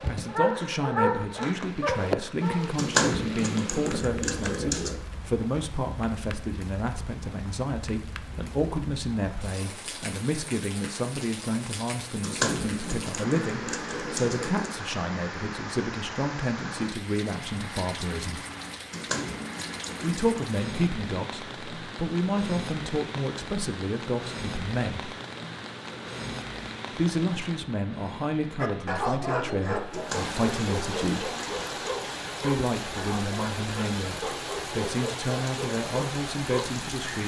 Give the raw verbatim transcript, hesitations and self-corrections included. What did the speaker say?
As the dogs of shy neighbourhoods usually betray a slinking consciousness of being in poor service notice, for the most part manifested in an aspect of anxiety, an awkwardness in their play, and a misgiving that somebody is going to harness them with something to pick up a living, so the cats of shy neighbourhoods exhibit a strong tendency to relapse into barbarism. We talk of men keeping dogs, but we might often talk more expressively of dogs keeping men. These illustrious men are highly coloured in fighting trim and fighting attitude. So like the women among whom they live, they seem to turn out of their unwholesome beds into the street